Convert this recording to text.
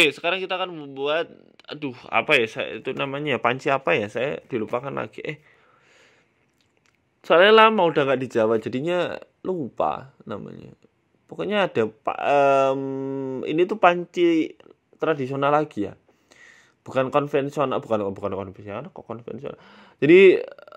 Oke, sekarang kita akan membuat, apa ya, saya itu namanya panci apa ya, saya dilupakan lagi. Soalnya lama udah nggak dijawab, jadinya lupa namanya. Pokoknya ada ini tuh panci tradisional lagi ya, bukan konvensional, bukan konvensional, kok konvensional. Jadi